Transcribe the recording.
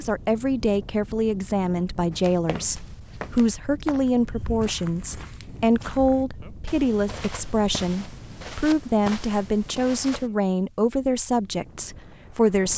are every day carefully examined by jailers, whose Herculean proportions and cold, pitiless expression prove them to have been chosen to reign over their subjects for their